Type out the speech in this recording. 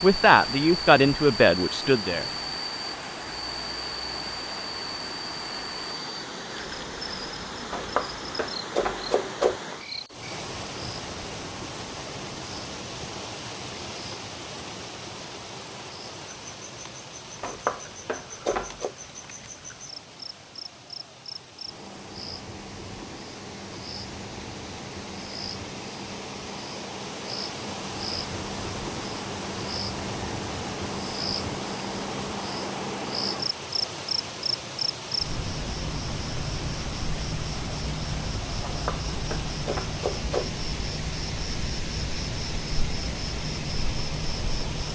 With that, the youth got into a bed which stood there.